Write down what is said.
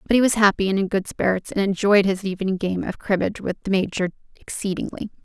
but he was happy and in good spirits and enjoyed his evening game of cribbage with the Major exceedingly.